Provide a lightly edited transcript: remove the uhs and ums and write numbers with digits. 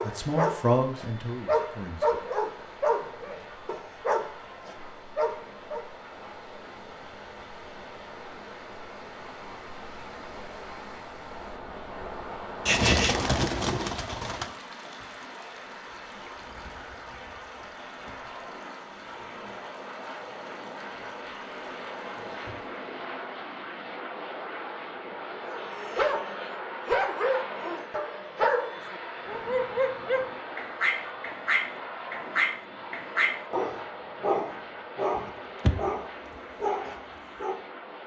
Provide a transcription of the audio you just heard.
with small frogs and toads, for instance.